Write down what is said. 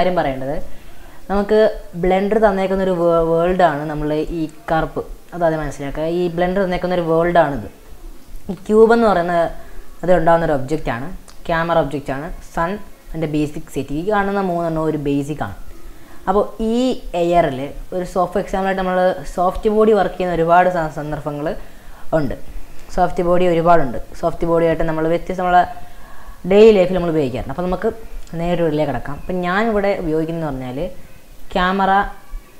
കാര്യം പറയേണ്ടത്, നമുക്ക് ബ്ലെൻഡർ തന്നേക്കുന്നൊരു വേൾഡാണ് നമ്മൾ ഈ കറുപ്പ്. അതാദ്യം മനസ്സിലാക്കുക. ഈ ബ്ലെൻഡർ തന്നേക്കുന്നൊരു വേൾഡാണിത്. ഈ ക്യൂബ് എന്ന് പറയുന്നത് അത് ഉണ്ടാകുന്നൊരു ഒബ്ജക്റ്റാണ്, ക്യാമറ ഒബ്ജക്റ്റാണ്. സൺ അതിൻ്റെ ബേസിക് സെറ്റ്. ഈ കാണുന്ന 3 ഒരു ബേസിക്കാണ്. അപ്പോൾ ഈ എയറിൽ ഒരു എക്സാമ്പിളായിട്ട് നമ്മൾ സോഫ്റ്റ് ബോഡി വർക്ക് ചെയ്യുന്ന ഒരുപാട് സന്ദർഭങ്ങൾ ഉണ്ട്. സോഫ്റ്റ് ബോഡി ഒരുപാടുണ്ട്. സോഫ്റ്റ് ബോഡിയായിട്ട് നമ്മൾ നമ്മളെ ഡെയിലി ലൈഫിൽ നമ്മൾ ഉപയോഗിക്കാറുണ്ട്. അപ്പോൾ നമുക്ക് നേരിട്ട് ഉള്ളിലേക്ക് കിടക്കാം. അപ്പം ഞാനിവിടെ ഉപയോഗിക്കുന്നതെന്ന് പറഞ്ഞാൽ ക്യാമറ